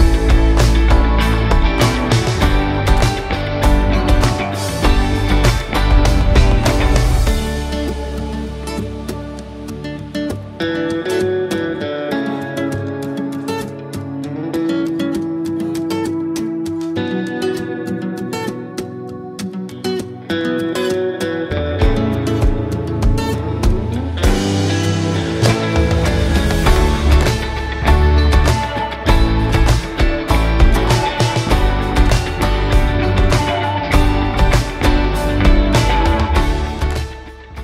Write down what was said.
(no speech)